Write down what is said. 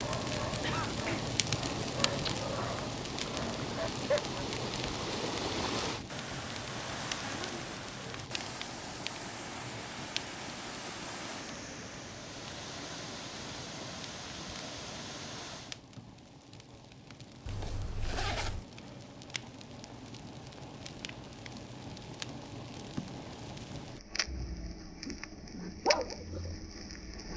(no speech)